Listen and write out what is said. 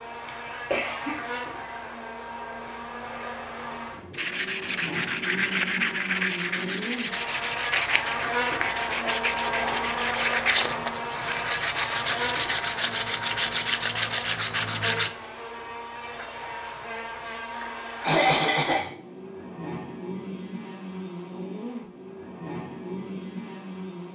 (no speech)